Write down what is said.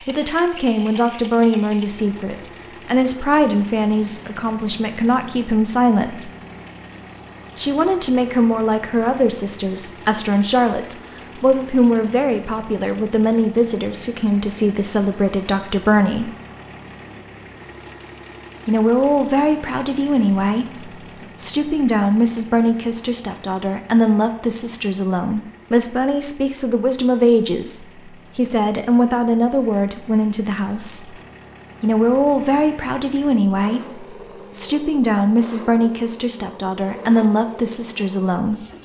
But the time came when Dr. Burney learned the secret, and his pride in Fanny's accomplishment could not keep him silent. She wanted to make her more like her other sisters, Esther and Charlotte, both of whom were very popular with the many visitors who came to see the celebrated Dr. Burney. "You know, we're all very proud of you anyway." Stooping down, Mrs. Burney kissed her stepdaughter and then left the sisters alone. "Miss Burney speaks with the wisdom of ages," he said, and without another word went into the house. "You know, we're all very proud of you anyway." Stooping down, Mrs. Burney kissed her stepdaughter and then left the sisters alone.